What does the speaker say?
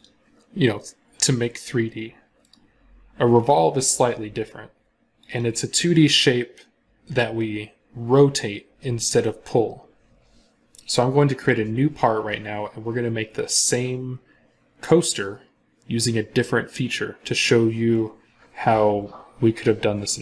to make 3D. A revolve is slightly different, and it's a 2D shape that we rotate instead of pull. So I'm going to create a new part right now, and we're going to make the same coaster using a different feature to show you how we could have done this